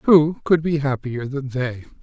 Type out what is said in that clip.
Who could be happier than they?